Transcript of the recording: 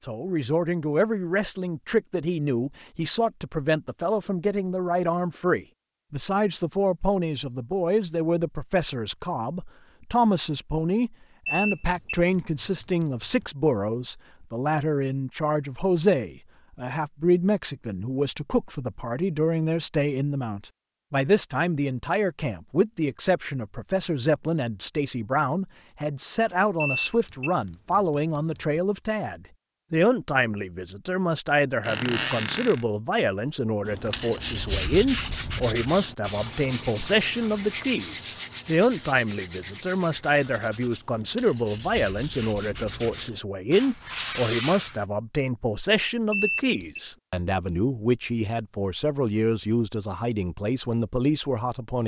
So, resorting to every wrestling trick that he knew, he sought to prevent the fellow from getting the right arm free. Besides the 4 ponies of the boys, there were the professor's cob, Thomas's pony, and a pack train consisting of 6 burros, the latter in charge of José, a half-breed Mexican who was to cook for the party during their stay in the mountains. By this time the entire camp, with the exception of Professor Zepplin and Stacy Brown, had set out on a swift run, following on the trail of Tad. The untimely visitor must either have used considerable violence in order to force his way in, or he must have obtained possession of the keys. The untimely visitor must either have used considerable violence in order to force his way in, or he must have obtained possession of the keys. And Avenue, which he had for several years used as a hiding place when the police were hot upon